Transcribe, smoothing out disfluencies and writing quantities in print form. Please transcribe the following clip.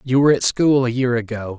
You were at school a year ago.